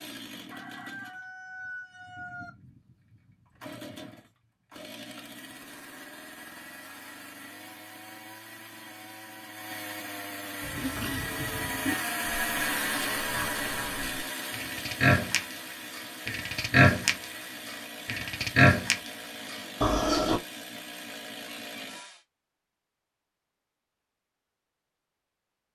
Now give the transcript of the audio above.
(no speech)